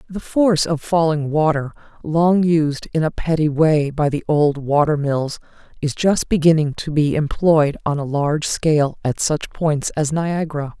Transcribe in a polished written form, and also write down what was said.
The force of falling water, long used in a petty way by the old water mills, is just beginning to be employed on a large scale at such points as Niagara.